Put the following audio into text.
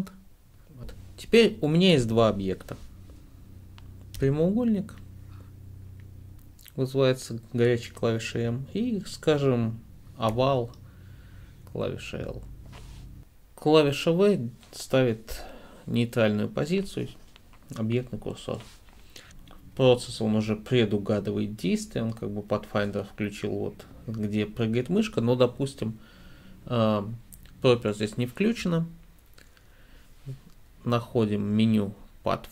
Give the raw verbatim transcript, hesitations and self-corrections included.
Вот. Теперь у меня есть два объекта. Прямоугольник вызывается горячей клавишей М и, скажем, овал клавишей L. Клавиша V ставит нейтральную позицию, объектный курсор. Процесс он уже предугадывает действие, он как бы Pathfinder включил вот где прыгает мышка, но допустим Proper здесь не включено. Находим меню Path